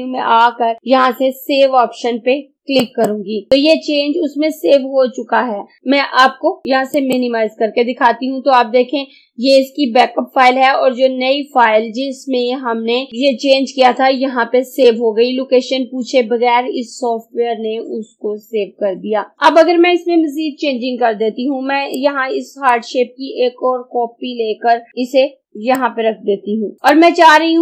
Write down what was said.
में आकर यहाँ से सेव ऑप्शन पे क्लिक करूंगी तो ये चेंज उसमें सेव हो चुका है। मैं आपको यहाँ से मिनिमाइज करके दिखाती हूँ। तो आप देखें ये इसकी बैकअप फाइल है और जो नई फाइल जिसमें हमने ये चेंज किया था यहाँ पे सेव हो गई। लोकेशन पूछे बगैर इस सॉफ्टवेयर ने उसको सेव कर दिया। अब अगर मैं इसमें मजीद चेंजिंग कर देती हूँ, मैं यहाँ इस हार्ट शेप की एक और कॉपी लेकर इसे यहाँ पे रख देती हूँ और मैं चाह रही हूँ